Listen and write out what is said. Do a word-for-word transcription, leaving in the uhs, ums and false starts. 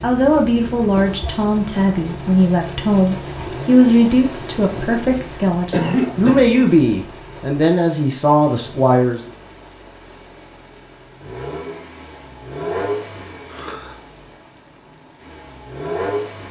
Although a beautiful large Tom Tabby when he left home, he was reduced to a perfect skeleton. Who may you be? And then as he saw the squires...